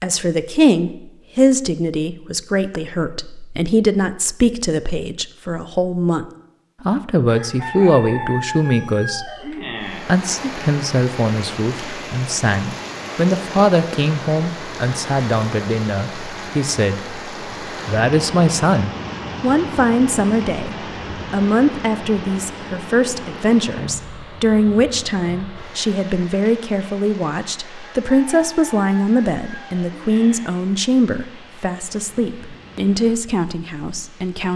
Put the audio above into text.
As for the king, his dignity was greatly hurt, and he did not speak to the page for a whole month. Afterwards, he flew away to a shoemaker's and set himself on his roof and sang. When the father came home and sat down to dinner, he said, "Where is my son?" One fine summer day, a month after these her first adventures, during which time she had been very carefully watched, the princess was lying on the bed in the queen's own chamber, fast asleep. Into his counting house and counting